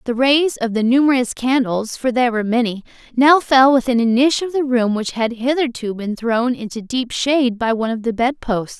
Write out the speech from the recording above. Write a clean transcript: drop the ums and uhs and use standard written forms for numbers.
The rays of the numerous candles, for there were many, now fell within a niche of the room which had hitherto been thrown into deep shade by one of the bedposts.